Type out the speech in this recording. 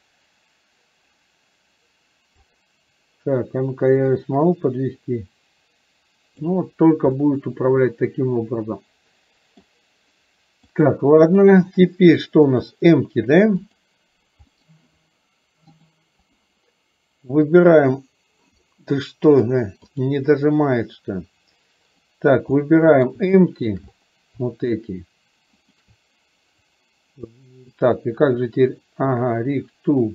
Так, МКС могу подвести. Ну вот только будет управлять таким образом. Так, ладно. Теперь что у нас? Empty, да? Выбираем. Ты что, не дожимает что? Так, выбираем empty. Вот эти. Так, и как же теперь? Ага, rig to.